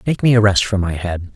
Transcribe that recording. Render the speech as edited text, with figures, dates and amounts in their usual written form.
Make me a rest for my head.